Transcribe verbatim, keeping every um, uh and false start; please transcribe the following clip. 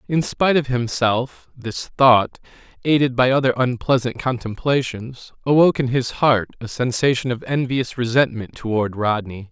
In spite of himself, this thought, aided by other unpleasant contemplations, awoke in his heart a sensation of envious resentment toward Rodney.